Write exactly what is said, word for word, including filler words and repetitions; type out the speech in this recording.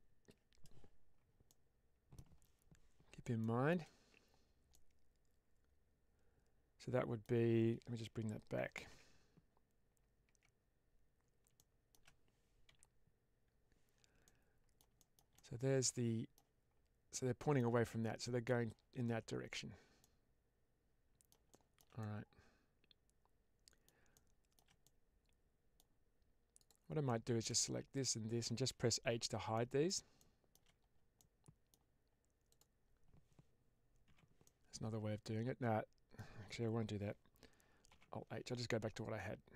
keep in mind. So that would be, let me just bring that back. So there's the, so they're pointing away from that, so they're going in that direction. All right. What I might do is just select this and this and just press H to hide these. That's another way of doing it. No, actually I won't do that. Alt H, I'll just go back to what I had.